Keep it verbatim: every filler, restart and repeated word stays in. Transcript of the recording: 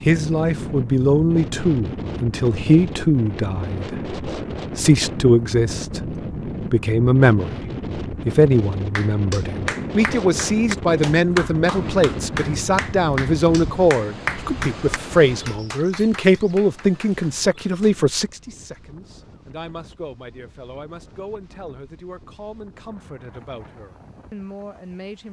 His life would be lonely too, until he too died, ceased to exist, became a memory, if anyone remembered him. Mitya was seized by the men with the metal plates, but he sat down of his own accord. To compete with phrasemongers, incapable of thinking consecutively for sixty seconds. And I must go, my dear fellow, I must go and tell her that you are calm and comforted about her. And more and made him